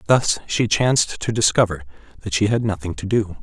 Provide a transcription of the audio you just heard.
Thus she chanced to discover that she had nothing to do.